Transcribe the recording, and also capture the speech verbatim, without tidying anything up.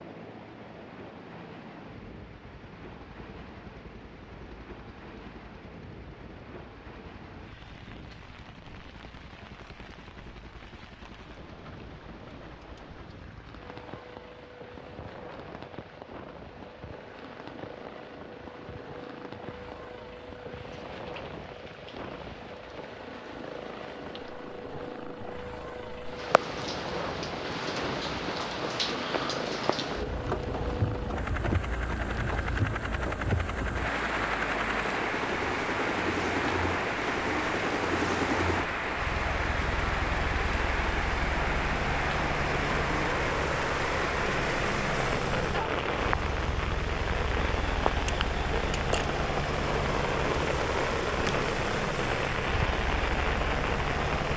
(no speech)